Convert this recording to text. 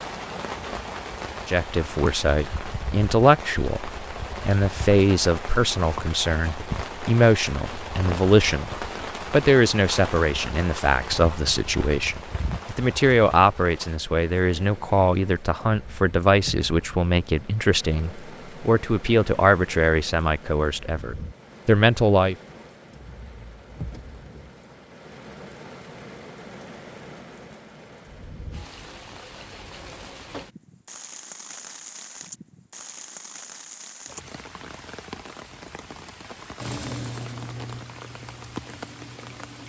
objective foresight, intellectual, and the phase of personal concern, emotional, and volitional. But there is no separation in the facts of the situation. If the material operates in this way, there is no call either to hunt for devices which will make it interesting or to appeal to arbitrary semi-coerced effort. Their mental life